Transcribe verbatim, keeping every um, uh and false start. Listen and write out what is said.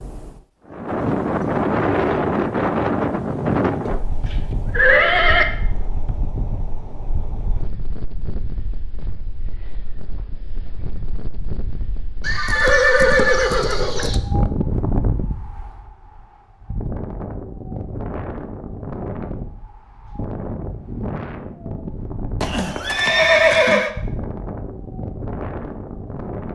(no speech)